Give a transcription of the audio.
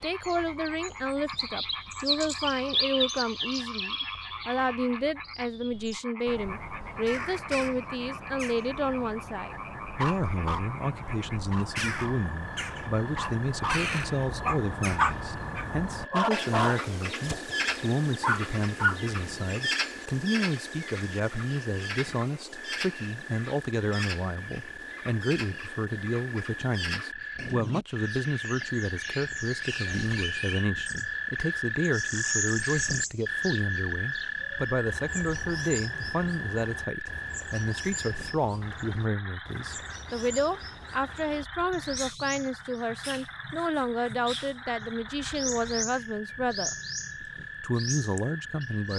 Take hold of the ring and lift it up. You will find it will come easily. Aladdin did as the magician bade him, raised the stone with ease and laid it on one side. There are, however, occupations in the city for women, by which they may support themselves or their families. Hence, English and American merchants, who only see Japan from the business side, continually speak of the Japanese as dishonest, tricky, and altogether unreliable, and greatly prefer to deal with the Chinese, who have much of the business virtue that is characteristic of the English as a nation. It takes a day or two for the rejoicings to get fully underway, but by the second or third day, the fun is at its height, and the streets are thronged with merrymakers. The widow, after his promises of kindness to her son, no longer doubted that the magician was her husband's brother. To amuse a large company by